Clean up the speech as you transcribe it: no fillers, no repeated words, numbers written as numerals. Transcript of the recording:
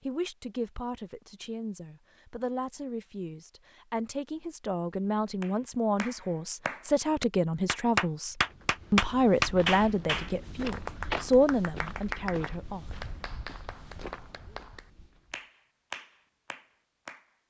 He wished to give part of it to Cienzo, but the latter refused, and taking his dog and mounting once more on his horse, set out again on his travels. Some pirates who had landed there to get fuel saw Nanella and carried her off.